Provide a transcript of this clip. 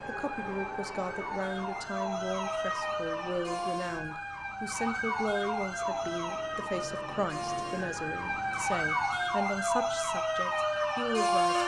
The copybook was gathered round a time-worn fresco world-renowned, whose central glory once had been the face of Christ, the Nazarene, say, and on such subject he always writes